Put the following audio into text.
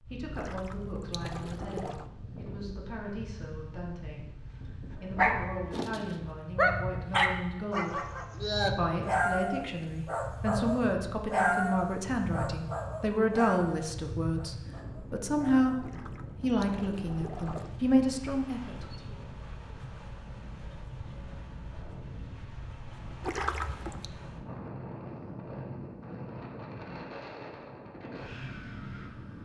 He took up one of the books lying on the table. It was the Paradiso of Dante, in the proper old Italian binding with white vellum and gold. By it lay a dictionary, and some words copied out in Margaret's handwriting. They were a dull list of words, but somehow he liked looking at them. He made a strong effort.